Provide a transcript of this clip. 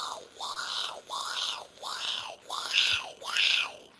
(no speech)